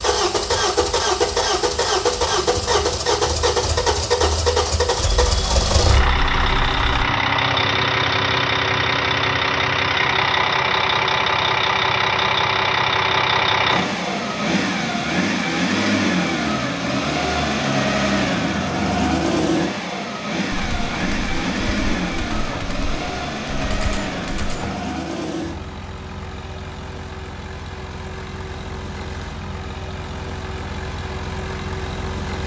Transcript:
(no speech)